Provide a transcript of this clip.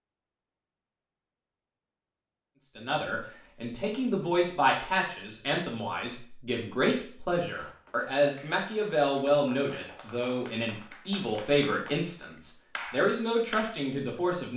Another, and taking the voice by patches, anthem-wise, give great pleasure. Or as Machiavel well noted, though in an evil-favored instance, there is no trusting to the force of